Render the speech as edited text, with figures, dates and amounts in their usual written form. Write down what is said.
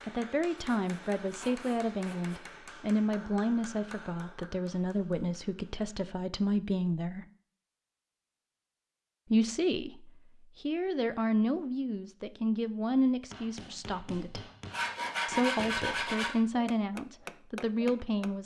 At that very time, Fred was safely out of England, and in my blindness I forgot that there was another witness who could testify to my being there. You see, here there are no views that can give one an excuse for stopping it. So altered, both inside and out, that the real pain was